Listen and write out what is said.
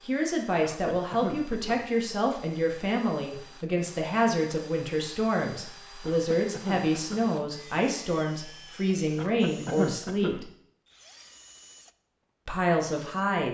Here's advice that will help you protect yourself and your family against the hazards of winter storms, blizzards, heavy snows, ice storms, freezing rain, or sleet. Piles of hide.